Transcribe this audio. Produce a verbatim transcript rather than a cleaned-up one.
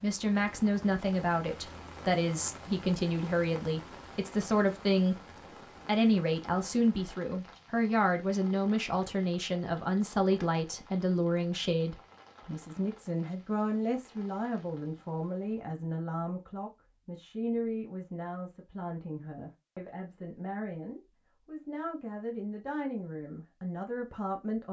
Mister Max knows nothing about it. That is, he continued hurriedly, it's the sort of thing... At any rate, I'll soon be through. Her yard was a gnomish alternation of unsullied light and alluring shade. Missus Nixon had grown less reliable than formerly as an alarm clock. Machinery was now supplanting her. Absent Marion was now gathered in the dining room, another apartment